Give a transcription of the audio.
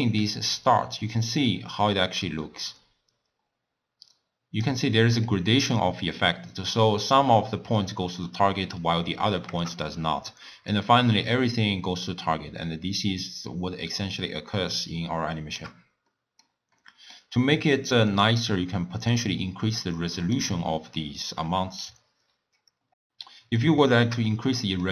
this start, you can see how it actually looks. You can see there is a gradation of the effect. So some of the points goes to the target while the other points does not. And then finally everything goes to the target, and this is what essentially occurs in our animation. To make it nicer, you can potentially increase the resolution of these amounts. If you would like to increase the